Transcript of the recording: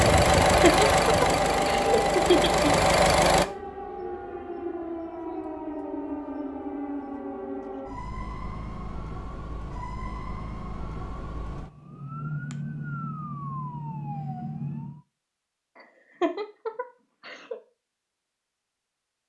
(no speech)